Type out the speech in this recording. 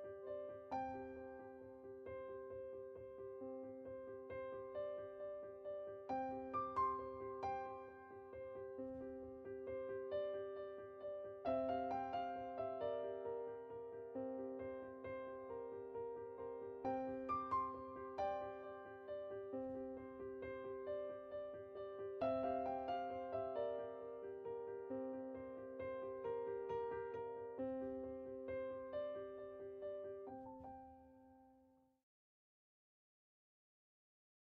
(no speech)